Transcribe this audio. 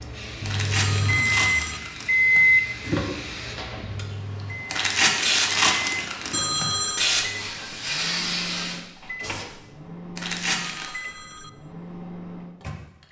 (no speech)